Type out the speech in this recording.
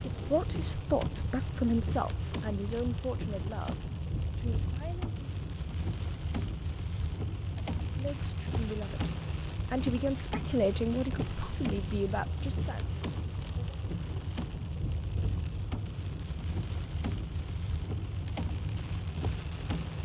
It brought his thoughts back from himself and his own fortunate love to his silent leg-stricken beloved, and he began speculating what he could possibly be about just then.